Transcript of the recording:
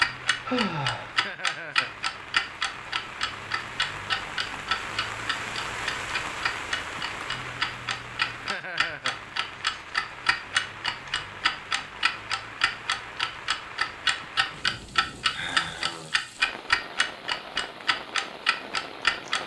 (no speech)